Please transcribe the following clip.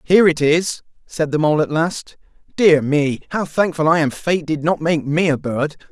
"Here it is," said the Mole at last. "Dear me, how thankful I am fate did not make me a bird.